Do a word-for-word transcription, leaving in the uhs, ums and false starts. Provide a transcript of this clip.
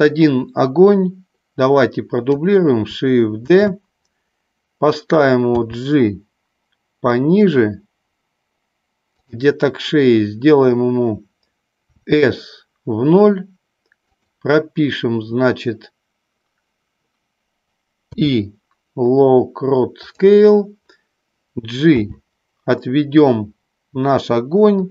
один огонь. Давайте продублируем Shift D. Поставим его G пониже. Где-то к шее. Сделаем ему S в ноль. Пропишем, значит, и Low Crop Scale. G. Отведем наш огонь.